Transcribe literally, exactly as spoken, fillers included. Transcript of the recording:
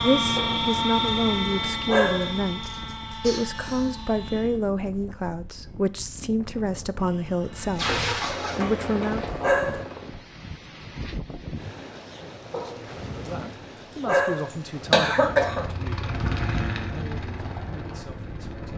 This was not alone the obscurity of night. It was caused by very low-hanging clouds, which seemed to rest upon the hill itself, and which were mounted. That the master was often too tired to read. Maybe self-insert.